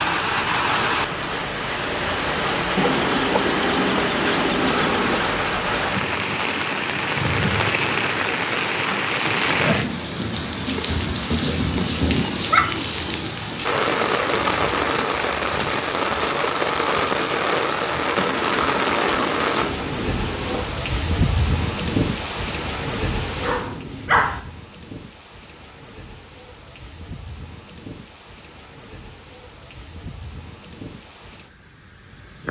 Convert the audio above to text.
(no speech)